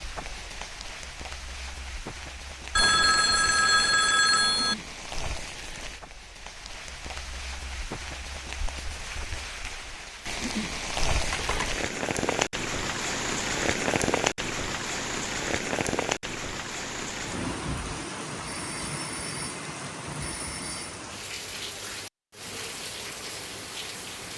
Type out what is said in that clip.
(no speech)